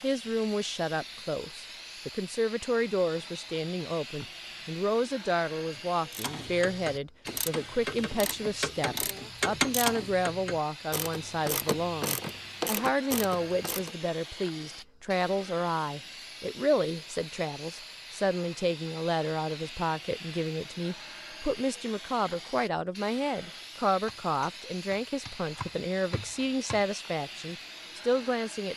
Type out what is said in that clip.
His room was shut up close. The conservatory doors were standing open, and Rosa Dartle was walking, bareheaded, with a quick, impetuous step, up and down a gravel walk on one side of the lawn. I hardly know which was the better pleased, Traddles or I. It really, said Traddles, suddenly taking a letter out of his pocket and giving it to me, put Mr. Micawber quite out of my head. Micawber coughed and drank his punch with an air of exceeding satisfaction, still glancing at